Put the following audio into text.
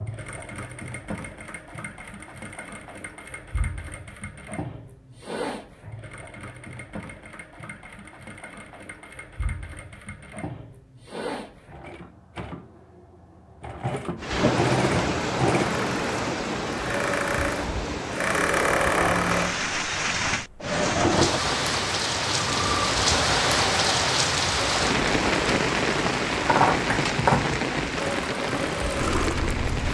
(no speech)